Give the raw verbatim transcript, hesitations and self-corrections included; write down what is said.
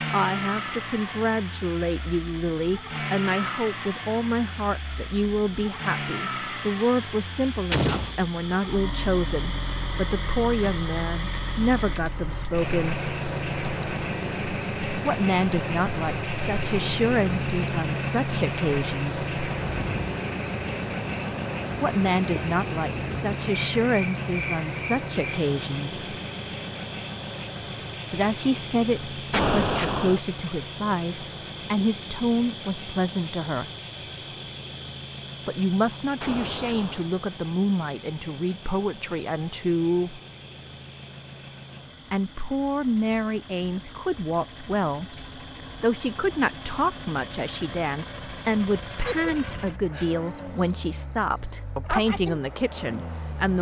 I have to congratulate you, Lily, and I hope with all my heart that you will be happy. The words were simple enough and were not ill chosen, but the poor young man never got them spoken. What man does not like such assurances on such occasions? What man does not like such assurances on such occasions? But as he said it, he pushed her closer to his side, and his tone was pleasant to her. But you must not be ashamed to look at the moonlight and to read poetry and to... And poor Mary Ames could waltz well, though she could not talk much as she danced, and would pant a good deal when she stopped, painting in the kitchen, and the